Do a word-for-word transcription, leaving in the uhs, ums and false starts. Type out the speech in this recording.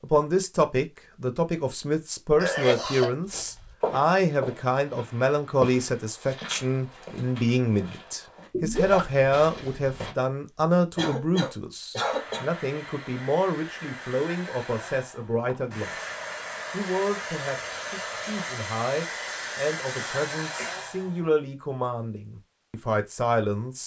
Upon this topic, the topic of Smith's personal appearance, I have a kind of melancholy satisfaction in being mingled. His head of hair would have done honour to a Brutus. Nothing could be more richly flowing or possess a brighter gloss. He was perhaps six feet in height, and of a presence singularly commanding. Defied silence